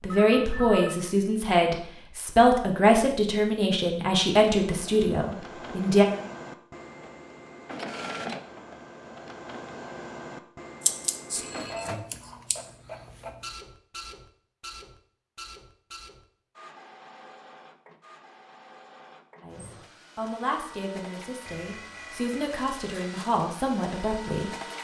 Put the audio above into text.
The very poise of Susan's head spelt aggressive determination as she entered the studio. On the last day of the nurse's stay, Susan accosted her in the hall somewhat abruptly.